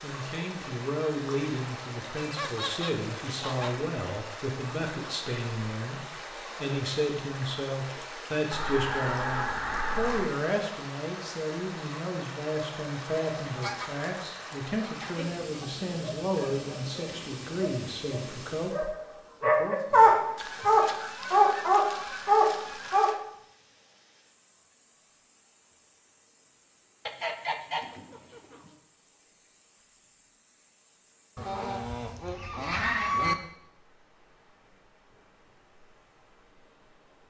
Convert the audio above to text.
When he came to the road leading to the principal city, he saw a well with a bucket standing there, and he said to himself, "That's just wrong." Earlier estimates that even those vast unfathomable tracts, the temperature never descends lower than 6 degrees, so Foucault